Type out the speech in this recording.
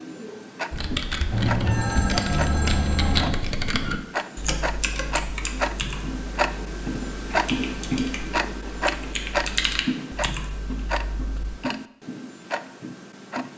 (no speech)